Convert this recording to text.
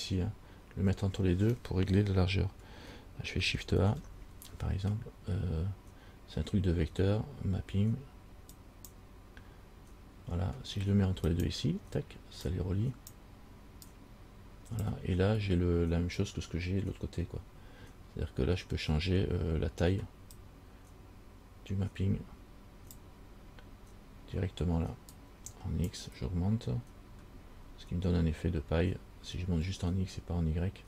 ici, hein, le mettre entre les deux pour régler la largeur. Je fais Shift A, par exemple, c'est un truc de vecteur, mapping. Voilà, si je le mets entre les deux ici, tac, ça les relie. Voilà, et là j'ai la même chose que ce que j'ai de l'autre côté, quoi. C'est-à-dire que là je peux changer la taille du mapping directement là. En X, j'augmente, ce qui me donne un effet de paille. Si je monte juste en X et pas en Y,